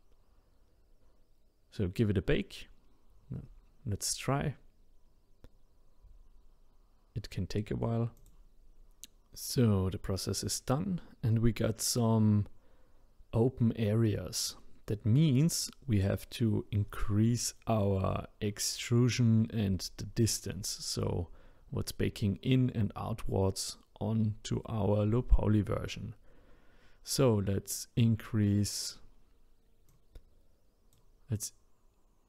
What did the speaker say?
So give it a bake. Let's try. It can take a while. So the process is done and we got some open areas. That means we have to increase our extrusion and the distance. So what's baking in and outwards onto our low poly version. So let's increase